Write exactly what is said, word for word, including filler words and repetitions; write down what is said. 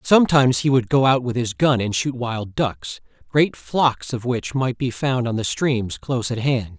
Sometimes he would go out with his gun and shoot wild ducks, great flocks of which might be found on the streams close at hand.